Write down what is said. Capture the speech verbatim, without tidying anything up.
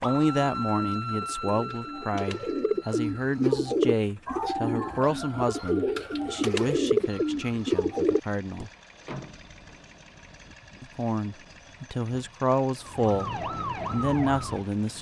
Only that morning he had swelled with pride as he heard Missus J tell her quarrelsome husband that she wished she could exchange him for the Cardinal. Corn until his craw was full, and then nestled in the